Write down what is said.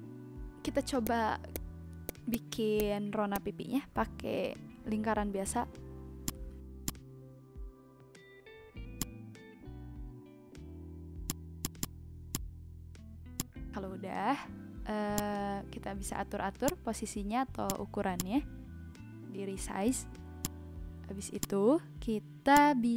kita coba bikin rona pipinya pakai lingkaran biasa. Kalau udah, kita bisa atur-atur posisinya atau ukurannya di resize. Habis itu kita bisa